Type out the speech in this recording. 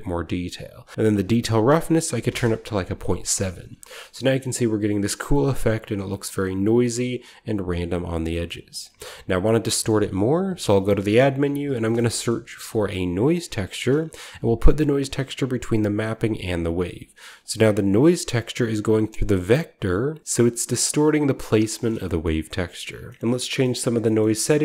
more detail. And then the detail roughness, I could turn up to like a 0.7. So now you can see we're getting this cool effect, and it looks very noisy and random on the edges. Now I want to distort it more, so I'll go to the add menu and I'm going to search for a noise texture, and we'll put the noise texture between the mapping and the wave. So now the noise texture is going through the vector, so it's distorting the placement of the wave texture. And let's change some of the noise settings